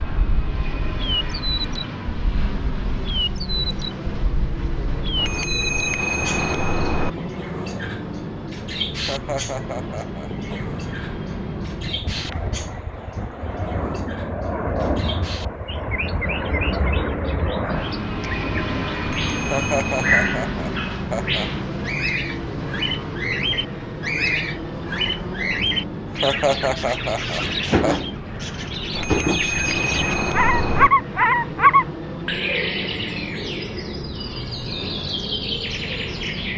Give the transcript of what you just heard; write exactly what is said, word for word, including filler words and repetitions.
(no speech)